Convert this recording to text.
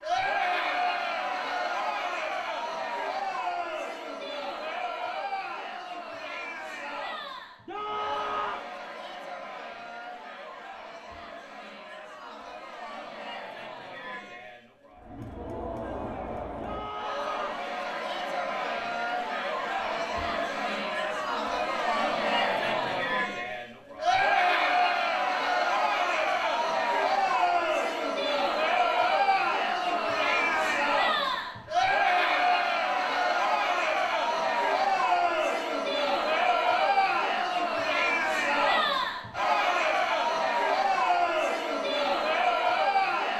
(no speech)